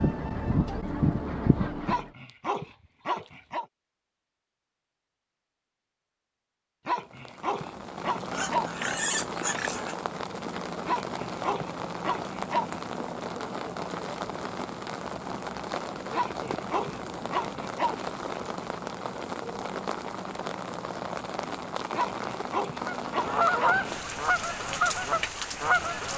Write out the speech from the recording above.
(no speech)